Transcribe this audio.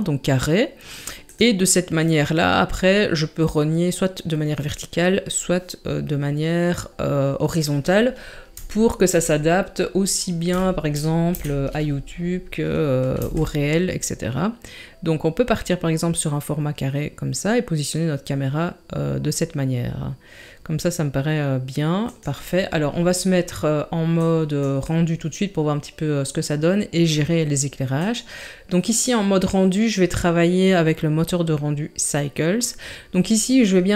donc carré. Et de cette manière-là, après, je peux rogner soit de manière verticale, soit de manière horizontale, pour que ça s'adapte aussi bien, par exemple, à YouTube qu'au réel, etc. Donc on peut partir, par exemple, sur un format carré comme ça, et positionner notre caméra de cette manière. Comme ça me paraît bien, parfait. Alors on va se mettre en mode rendu tout de suite pour voir un petit peu ce que ça donne et gérer les éclairages. Donc ici en mode rendu, je vais travailler avec le moteur de rendu Cycles. Donc ici je vais bien